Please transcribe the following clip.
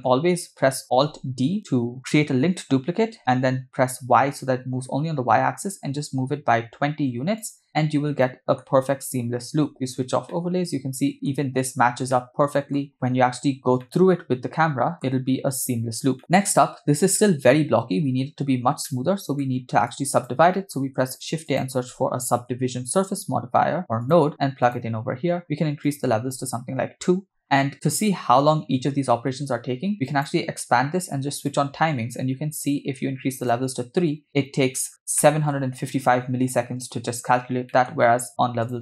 always press Alt-D to create a linked duplicate and then press Y so that it moves only on the Y-axis and just move it by 20 units. And you will get a perfect seamless loop. You switch off overlays, you can see even this matches up perfectly. When you actually go through it with the camera, it'll be a seamless loop. Next up, this is still very blocky. We need it to be much smoother, so we need to actually subdivide it. So we press Shift-A and search for a subdivision surface modifier or node and plug it in over here. We can increase the levels to something like 2. And to see how long each of these operations are taking, we can actually expand this and just switch on timings. And you can see if you increase the levels to 3, it takes 755 milliseconds to just calculate that, whereas on level